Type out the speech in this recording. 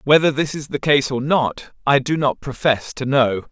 Whether this is the case or not, I do not profess to know.